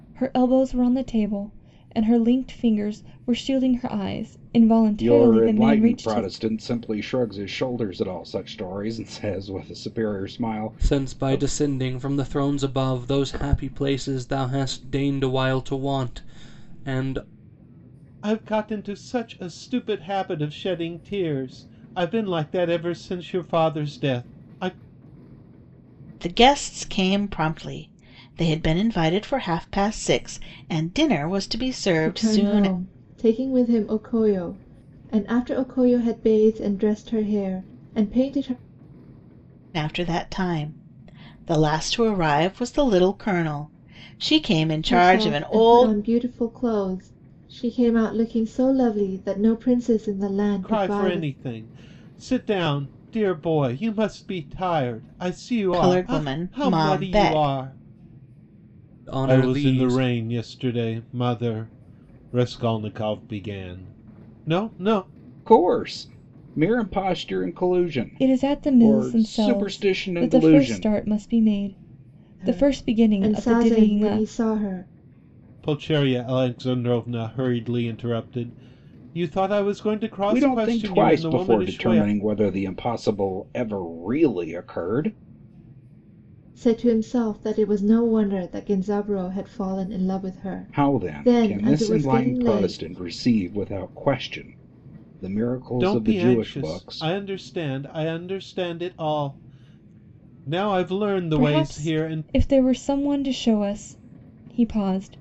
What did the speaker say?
Her elbows were on the table, and her linked fingers were shielding her eyes. Involuntarily the man reached Your enlightened Protestant simply shrugs his shoulders at all such stories, and says with a superior smile, "Since by descending from the thrones above those happy places thou hast deigned a while to want, and I've got into such a stupid habit of shedding tears. I've been like that ever since your father's death. The guests came promptly. They had been invited for 6:30, and dinner was to be served soon. Home, taking with him Okoyo, and after Okoyo had bathed and dressed her hair, and painted her after that time. The last to arrive was the Little Colonel. She came in charge of an old put on beautiful clothes. She came out looking so lovely that no princess in the land could cry for anything. Sit down, dear boy, you must be tired. I see you colored are. Woman, how muddy you are. I was in the rain yesterday, Mother, Raskolnikov began. No. Of course. Mere imposture and collusion. It is at the mills themselves superstition and that delusion. The first start must be made. The first beginning of the divvying up. When he saw her. Pulcheria Alexandrovna hurriedly interrupted. You thought I was going to cross-question you in the womanish way. We don't think twice before determining whether the impossible ever really occurred. Said to himself that it was no wonder that Genzaburô had fallen in love with her. How then can this enlightened Protestant receive without question the miracles of the Jewish books? I understand it all. Now I've learned the ways here, and if there were someone to show us. He paused.